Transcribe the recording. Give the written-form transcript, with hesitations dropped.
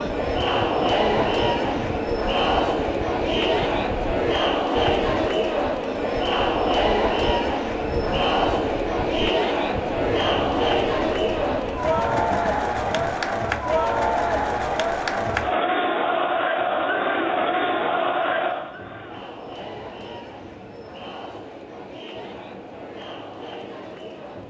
(no speech)